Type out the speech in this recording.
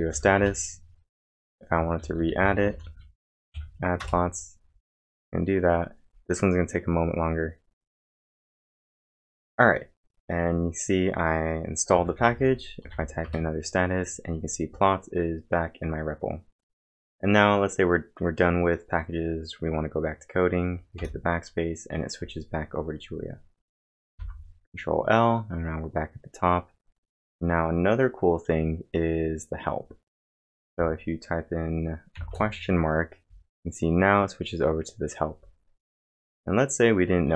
do a status. If I wanted to re-add it, add plots, and do that. This one's going to take a moment longer. Alright, and you see I installed the package. If I type in another status, and you can see plots is back in my REPL. And now let's say we're done with packages, we want to go back to coding, we hit the backspace, and it switches back over to Julia. Control L, and now we're back at the top. Now another cool thing is the help. So if you type in a question mark, you can see now it switches over to this help. And let's say we didn't know